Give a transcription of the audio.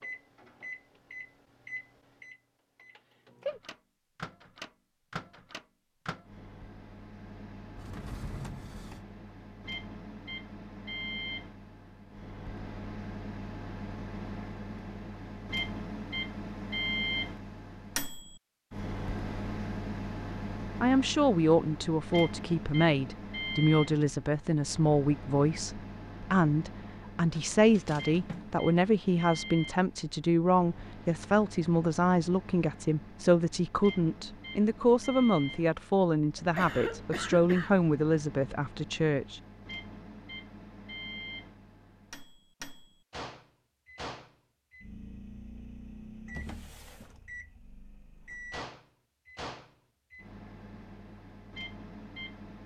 I am sure we oughtn't to afford to keep a maid, demurred Elizabeth in a small, weak voice. And he says, Daddy, that whenever he has been tempted to do wrong, he has felt his mother's eyes looking at him, so that he couldn't. In the course of a month he had fallen into the habit of strolling home with Elizabeth after church.